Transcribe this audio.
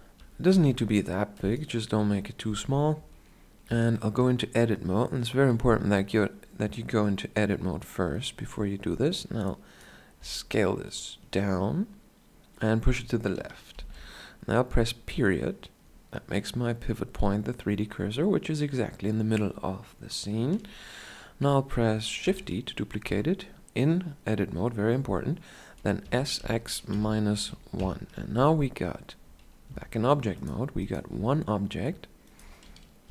It doesn't need to be that big, just don't make it too small. And I'll go into edit mode, and it's very important that you go into edit mode first before you do this. Now scale this down and push it to the left. Now press period. That makes my pivot point the 3D cursor, which is exactly in the middle of the scene. Now I'll press Shift-D to duplicate it in edit mode, very important. Then SX-1. And now we got, back in object mode, we got one object.